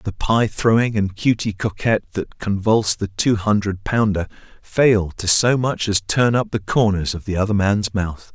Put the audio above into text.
The pie-throwing and cutie coquette that convulsed the 200-pounder failed to so much as turn up the corners of the other man's mouth.